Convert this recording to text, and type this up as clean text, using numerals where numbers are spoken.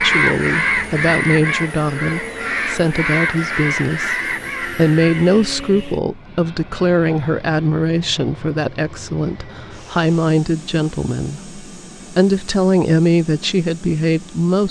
habitually about Major Donovan sent about his business, and made no scruple of declaring her admiration for that excellent, high-minded gentleman, and of telling Emmy that she had behaved most